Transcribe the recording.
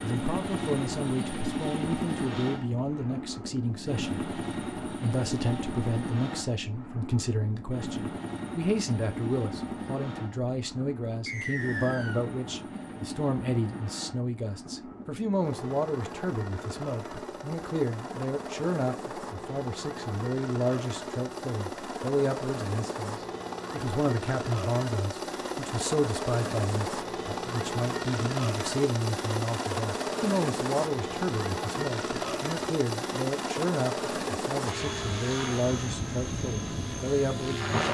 is improper for an assembly to postpone anything to a day beyond the next succeeding session, and thus attempt to prevent the next session from considering the question. We hastened after Willis, plodding through dry, snowy grass, and came to a barn about which the storm eddied in snowy gusts. For a few moments the water was turbid with the smoke. When it cleared, there, sure enough, were 5 or 6 of the very largest trout fully upwards and nestfuls. It was one of the captain's bonbons, which was so despised by him, which might be the means of saving him from an awful death. For a few moments the water was turbid with the smoke. When it cleared, there, sure enough, were 5 or 6 of the very largest trout fully upwards and